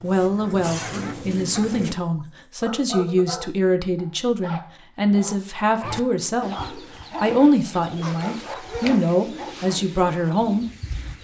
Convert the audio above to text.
Well, in a soothing tone, such as you use to irritated children, and as if half to herself. I only thought you might, as you brought her home.